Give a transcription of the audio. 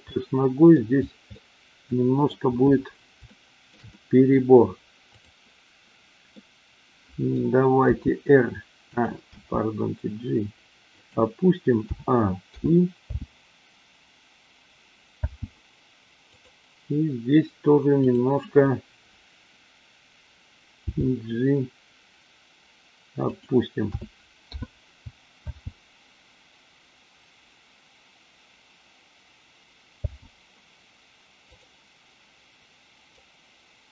с ногой здесь немножко будет перебор. Давайте G опустим и здесь тоже немножко G опустим.